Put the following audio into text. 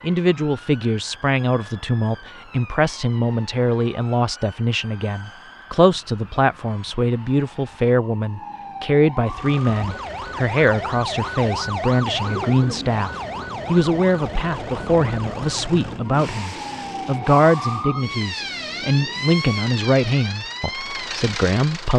Individual figures sprang out of the tumult, impressed him momentarily, and lost definition again. Close to the platform swayed a beautiful, fair woman, carried by 3 men, her hair across her face and brandishing a green staff. He was aware of a path before him, of a suite about him, of guards and dignities, and Lincoln on his right hand, said Graham,